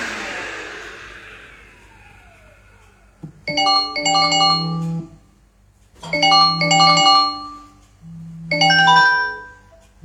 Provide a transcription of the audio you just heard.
(no speech)